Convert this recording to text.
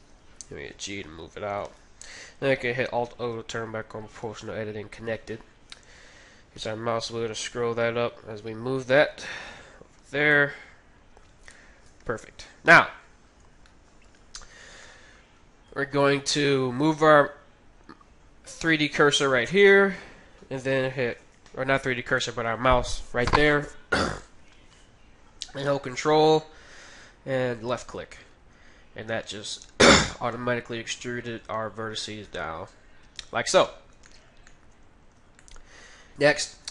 Let me hit G to move it out. Then I can hit Alt-O to turn back on proportional editing connected. Use our mouse wheel to scroll that up as we move that over there. Perfect. Now, we're going to move our 3D cursor right here, and then hit, or not 3D cursor, but our mouse right there, and hold Control and left click, and that just automatically extruded our vertices down like so. Next,